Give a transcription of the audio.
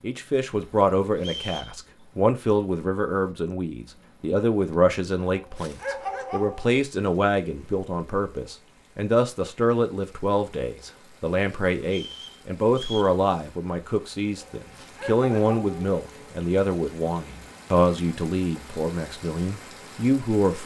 Each fish was brought over in a cask, one filled with river herbs and weeds, the other with rushes and lake plants. They were placed in a wagon built on purpose, and thus the sterlet lived 12 days. The lamprey 8, and both were alive when my cook seized them, killing one with milk and the other with wine. Cause you to lead, poor Maximilian, you who are